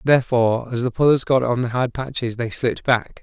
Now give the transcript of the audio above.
Therefore, as the pullers got on the hard patches, they slipped back.